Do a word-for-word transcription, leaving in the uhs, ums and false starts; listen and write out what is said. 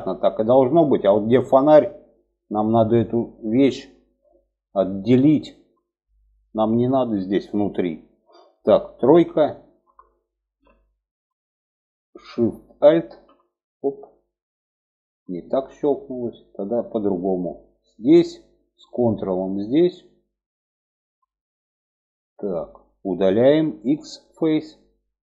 Так и должно быть. А вот где фонарь, нам надо эту вещь отделить. Нам не надо здесь внутри. Так, тройка. Shift-Alt. Оп. Не так щелкнулось. Тогда по-другому. Здесь. С контролом здесь. Так. Удаляем X-Face.